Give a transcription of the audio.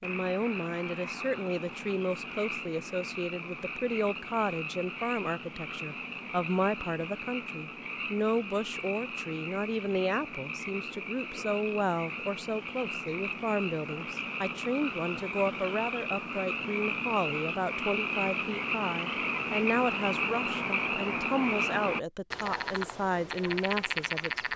In my own mind it is certainly the tree most closely associated with the pretty old cottage and farm architecture of my part of the country. No bush or tree, not even the apple, seems to group so well or so closely with farm buildings. I trained one to go up a rather upright green holly about 25 feet high, and now it has rushed up and tumbles out at the top and sides in masses of its